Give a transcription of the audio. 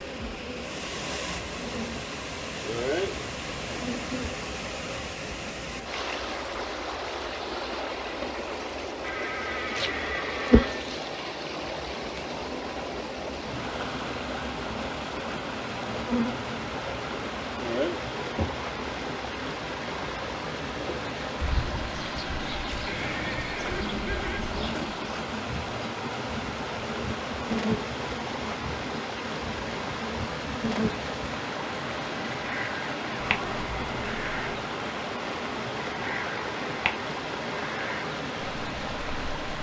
Alright.